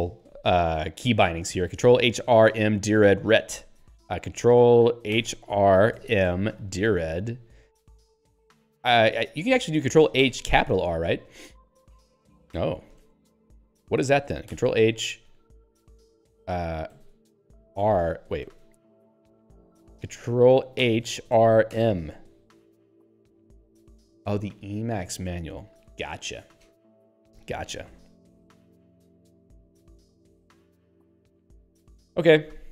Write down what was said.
key bindings here. Control HRM dired ret. Control HRM dired. You can actually do Control H capital R, right? Oh. What is that then? Control H R. Wait. Control HRM. Oh, the Emacs manual. Gotcha. Gotcha. Okay.